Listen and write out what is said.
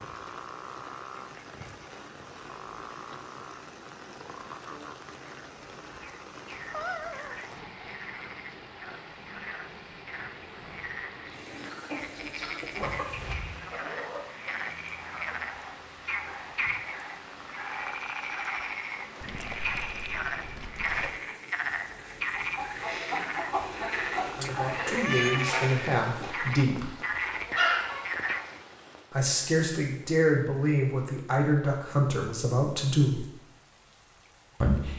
About 2.5 leagues deep. I scarcely dared believe what the eider duck hunter was about to do.